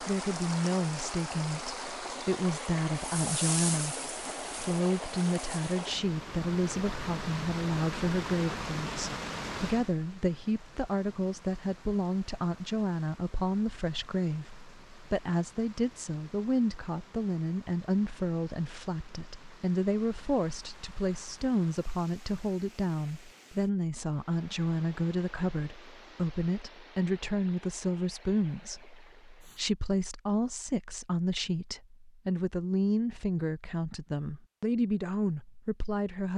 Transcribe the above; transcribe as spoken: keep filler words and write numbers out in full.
There could be no mistaking it. It was that of Aunt Joanna, clothed in the tattered sheet that Elizabeth Houghton had allowed for her grave clothes. Together they heaped the articles that had belonged to Aunt Joanna upon the fresh grave. But as they did so, the wind caught the linen and unfurled and flapped it, and they were forced to place stones upon it to hold it down. Then they saw Aunt Joanna go to the cupboard, open it, and return with the silver spoons. She placed all six on the sheet, and with a lean finger counted them. "Lady be down," replied her